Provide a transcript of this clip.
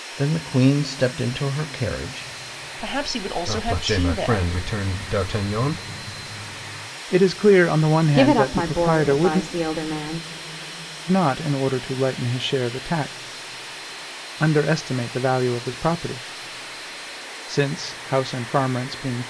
Then the queen stepped into her carriage. Perhaps he would also have tea there. My friend, returned D'Artagnan. It is clear, on the one hand, that the proprietor wouldn't the elder man. Not in order to lighten his share of the tax, underestimate the value of his property, since, house and farm rents being